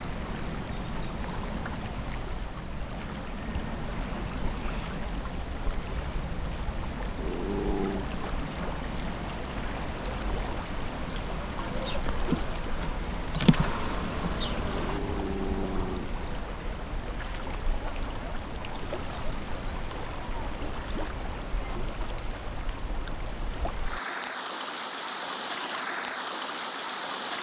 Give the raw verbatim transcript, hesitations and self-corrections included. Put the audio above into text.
(no speech)